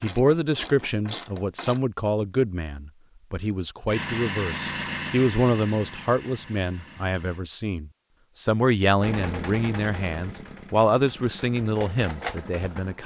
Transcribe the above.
He bore the description of what some would call a good man, but he was quite the reverse. He was one of the most heartless men I have ever seen. Some were yelling and wringing their hands, while others were singing little hymns that they had been accustomed